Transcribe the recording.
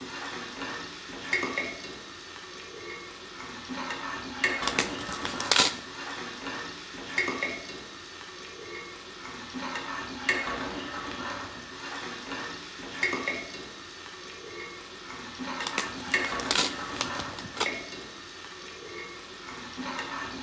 (no speech)